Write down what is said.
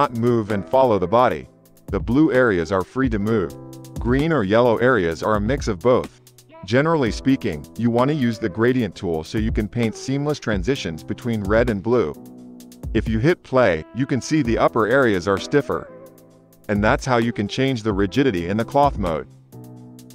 not move and follow the body. The blue areas are free to move. Green or yellow areas are a mix of both. Generally speaking, you want to use the gradient tool so you can paint seamless transitions between red and blue. If you hit play, you can see the upper areas are stiffer. And that's how you can change the rigidity in the cloth mode.